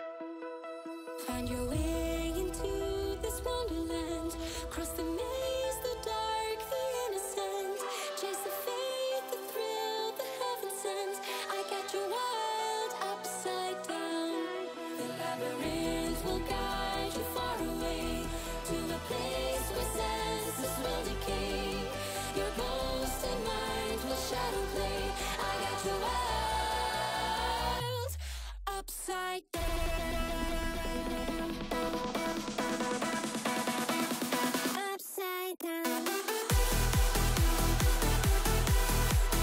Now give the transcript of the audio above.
Find your way into this wonderland. Cross the maze, the dark, the innocent. Chase the faith, the thrill, the heaven sent. I got you wild, upside down. The labyrinth will guide you far away to a place where senses will decay. Your ghost and mind will shadow play. I got you wild, upside down.